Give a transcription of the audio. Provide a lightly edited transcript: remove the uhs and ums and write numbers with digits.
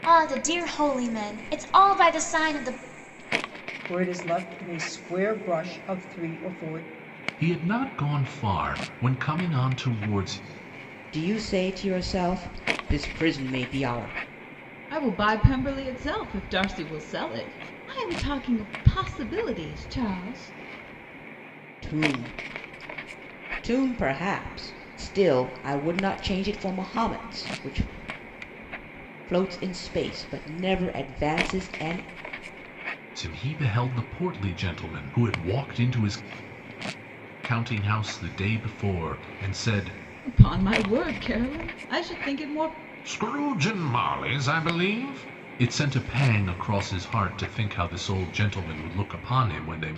Ah, the dear holy men. It's all by the sign of the... For it is left in a square brush of 3 or 4. He had not gone far when coming on towards him. Do you say to yourself, this prison may be ours? I will buy Pemberley itself if Darcy will sell it. I am talking of possibilities, Charles. Tomb, perhaps. Still, I would not change it for Mahomet's, which floats in space but never advances and... So he beheld the portly gentleman who had walked into his counting house the day before and said, Upon my word, Caroline, I should think it more... Scrooge and Marley's, I believe? It sent a pang across his heart to think how this old gentleman would look upon him when they